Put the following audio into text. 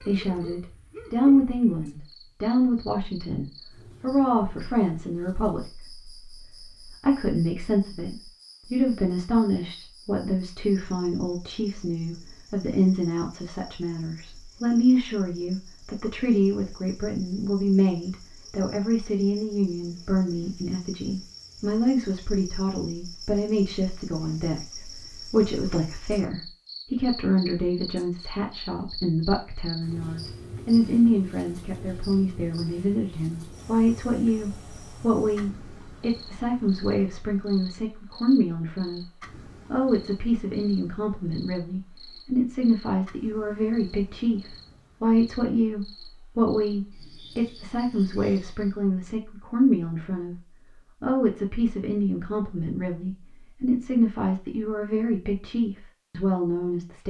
They shouted, "Down with England! Down with Washington! Hurrah for France and the Republic!" I couldn't make sense of it. You'd have been astonished what those two fine old chiefs knew of the ins and outs of such matters. Let me assure you that the treaty with Great Britain will be made, though every city in the Union burn me in effigy. My legs was pretty toddly, but I made shift to go on deck, which it was like a fair. He kept her under David Jones's hat shop in the Buck Tavern yard, and his Indian friends kept their ponies there when they visited him. Why, it's it's the Sacham's way of sprinkling the sacred cornmeal in front of. Oh, it's a piece of Indian compliment, really, and it signifies that you are a very big chief. Why, it's it's the Sacham's way of sprinkling the sacred cornmeal in front of. Oh, it's a piece of Indian compliment, really, and it signifies that you are a very big chief, as well known as the state